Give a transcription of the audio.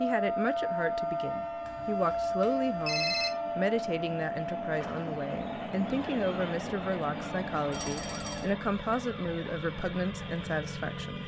He had it much at heart to begin. He walked slowly home, meditating that enterprise on the way, and thinking over Mr. Verloc's psychology in a composite mood of repugnance and satisfaction.